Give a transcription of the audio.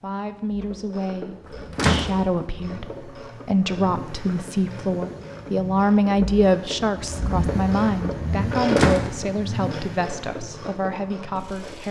5 meters away, a shadow appeared and dropped to the seafloor. The alarming idea of sharks crossed my mind. Back on board, the sailors helped divest us of our heavy copper